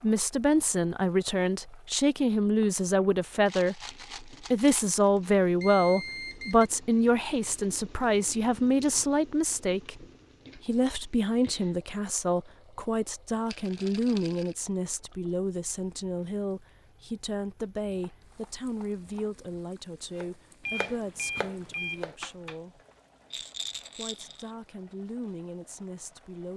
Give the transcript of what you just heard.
"Mr. Benson," I returned, shaking him loose as I would a feather, "this is all very well, but in your haste and surprise you have made a slight mistake." He left behind him the castle, quite dark and looming in its nest below the Sentinel Hill. He turned the bay. The town revealed a light or two. A bird screamed on the offshore. Quite dark and looming in its nest below